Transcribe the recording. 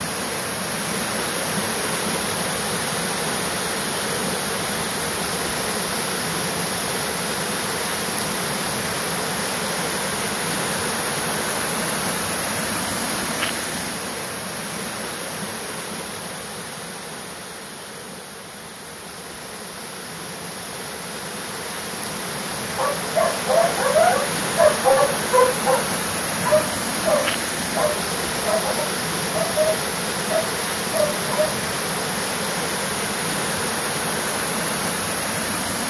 (no speech)